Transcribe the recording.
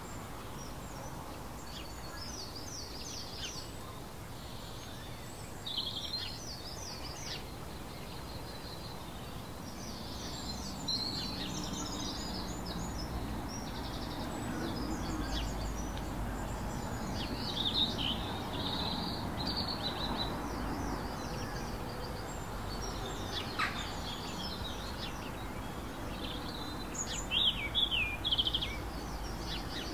(no speech)